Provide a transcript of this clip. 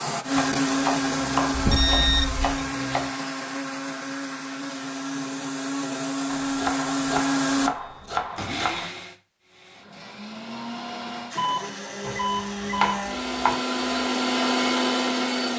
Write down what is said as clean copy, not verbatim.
(no speech)